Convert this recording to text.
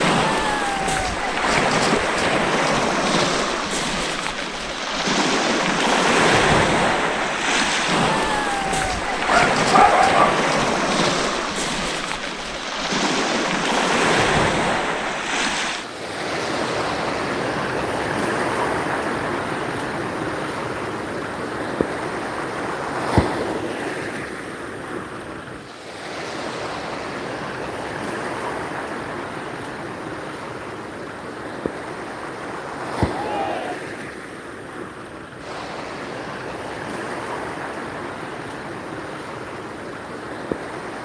(no speech)